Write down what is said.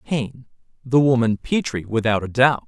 pain. The woman Petrie, without a doubt.